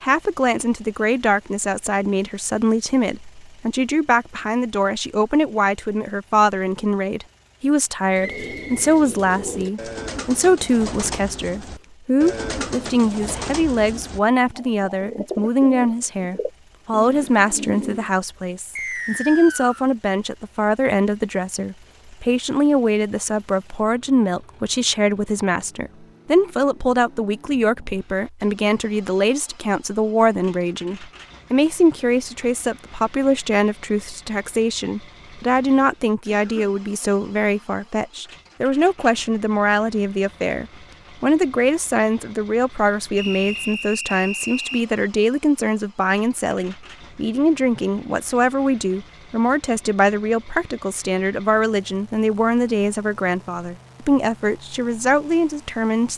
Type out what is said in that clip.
Half a glance into the gray darkness outside made her suddenly timid, and she drew back behind the door as she opened it wide to admit her father and Kinraid. He was tired, and so was Lassie, and so too was Kester, who, lifting his heavy legs one after the other and smoothing down his hair, followed his master into the house-place, and sitting himself on a bench at the farther end of the dresser, patiently awaited the supper of porridge and milk which he shared with his master. Then Philip pulled out the Weekly York paper and began to read the latest accounts of the war then raging. It may seem curious to trace up the popular strand of truth to taxation, but I do not think the idea would be so very far-fetched. There was no question of the morality of the affair. One of the greatest signs of the real progress we have made since those times seems to be that our daily concerns of buying and selling, eating and drinking, whatsoever we do, are more tested by the real practical standard of our religion than they were in the days of our grandfather. Efforts to resolutely determine